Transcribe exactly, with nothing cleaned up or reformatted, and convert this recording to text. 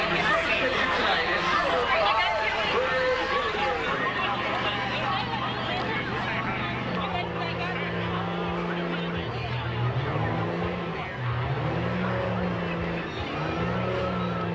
(no speech)